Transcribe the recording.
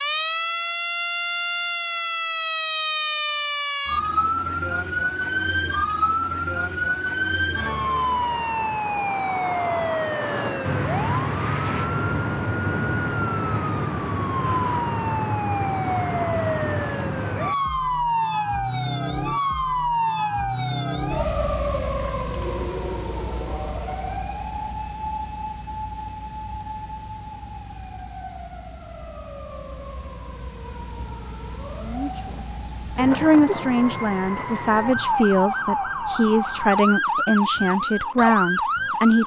Entering a strange land, the savage feels that he is treading enchanted ground, and he